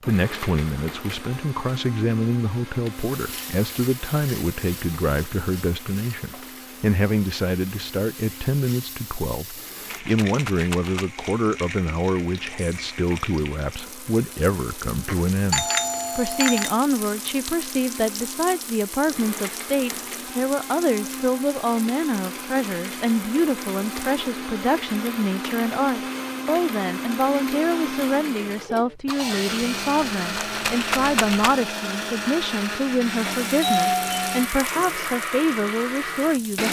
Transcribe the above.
The next 20 minutes were spent in cross-examining the hotel porter as to the time it would take to drive to her destination, and having decided to start at 10 minutes to 12, in wondering whether the quarter of an hour which had still to elapse would ever come to an end. Proceeding onward, she perceived that besides the apartments of state, there were others filled with all manner of treasures and beautiful and precious productions of nature and art. Go then, and voluntarily surrender yourself to your lady and sovereign, and try by modesty and submission to win her forgiveness, and perhaps her favor will restore you the